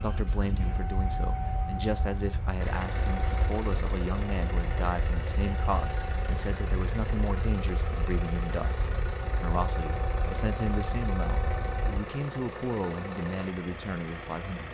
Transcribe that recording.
Doctor blamed him for doing so, and just as if I had asked him, he told us of a young man who had died from the same cause, and said that there was nothing more dangerous than breathing in dust. Generosity, I sent him the same amount, but we came to a quarrel and he demanded the return of the 500